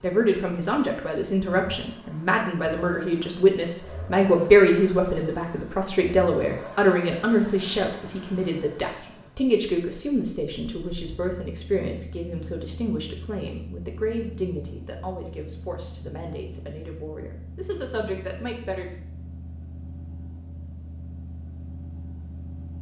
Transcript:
Diverted from his object by this interruption, and maddened by the murder he had just witnessed, Magua buried his weapon in the back of the prostrate Delaware, uttering an unearthly shout as he committed the dastardly. Chingachgook assumed the station to which his birth and experience gave him so distinguished a claim, with the grave dignity that always gives force to the mandates of a native warrior. This is a subject that might better